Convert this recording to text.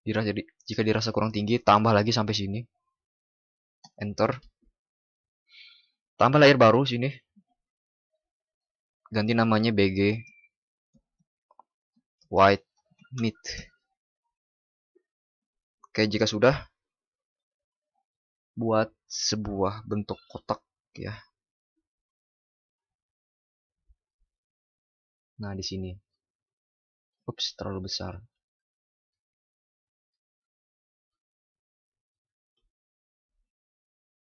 Jika dirasa kurang tinggi, tambah lagi sampai sini. Enter. Tambah layer baru sini. Ganti namanya BG White Meat. Oke, jika sudah, buat sebuah bentuk kotak ya. Nah, di sini. Ups, terlalu besar.